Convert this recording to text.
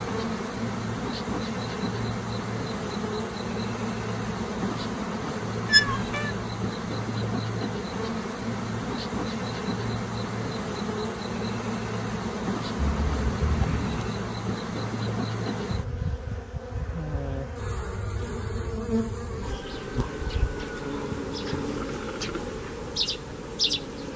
(no speech)